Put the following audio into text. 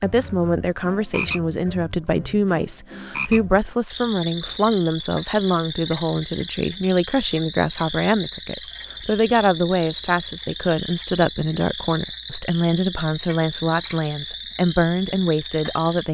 At this moment, their conversation was interrupted by 2 mice, who, breathless from running, flung themselves headlong through the hole into the tree, nearly crushing the grasshopper and the cricket, though they got out of the way as fast as they could and stood up in a dark corner, and landed upon Sir Lancelot's lands, and burned and wasted all that they